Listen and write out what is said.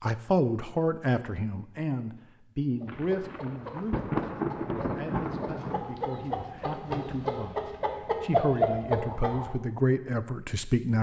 I followed hard after him, and, being brisk and groovy, was at his pedal before he was halfway to the bunk. She hurriedly interposed with a great effort to speak now.